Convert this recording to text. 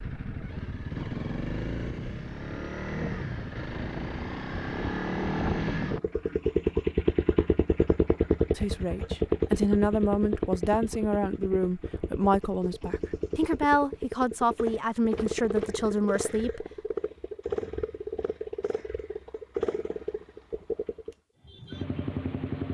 His rage, and in another moment was dancing around the room with Michael on his back. Tinkerbell, he called softly after making sure that the children were asleep.